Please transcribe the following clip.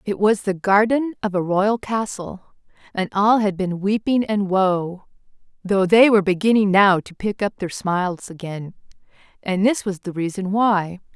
It was the garden of a royal castle, and all had been weeping and woe, though they were beginning now to pick up their smiles again. And this was the reason why.